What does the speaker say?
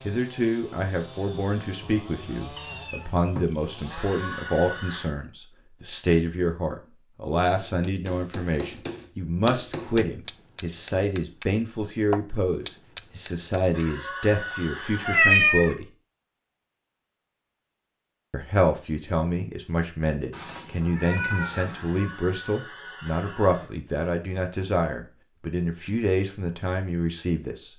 Hitherto I have forborne to speak with you upon the most important of all concerns, the state of your heart. Alas, I need no information. You must quit him. His sight is baneful to your repose. His society is death to your future tranquility. Your health, you tell me, is much mended. Can you then consent to leave Bristol? Not abruptly, that I do not desire, but in a few days from the time you receive this.